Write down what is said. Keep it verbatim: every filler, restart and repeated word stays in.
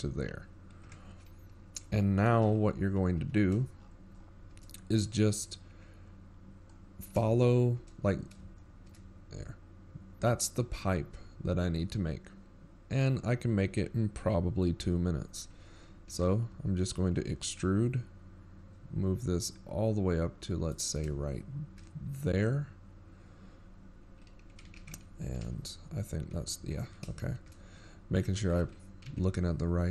to there. And now what you're going to do is just follow, like, there. That's the pipe that I need to make. And I can make it in probably two minutes. So I'm just going to extrude, move this all the way up to, let's say, right there. And I think that's, yeah, okay. Making sure I'm looking at the right